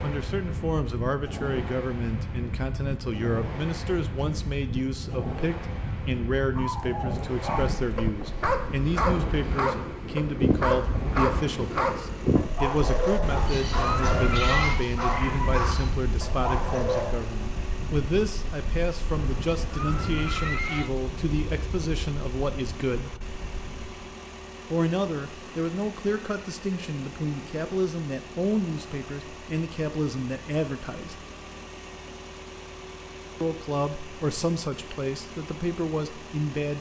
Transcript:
Under certain forms of arbitrary government in continental Europe, ministers once made use of picked and rare newspapers to express their views, and these newspapers came to be called the official press. It was a crude method and has been long abandoned even by the simpler despotic forms of government. With this, I pass from the just denunciation of evil to the exposition of what is good. For another, there was no clear-cut distinction between the capitalism that owned newspapers and the capitalism that advertised. Club or some such place that the paper was in bad